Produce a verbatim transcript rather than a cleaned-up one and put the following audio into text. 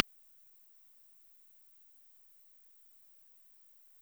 (no speech)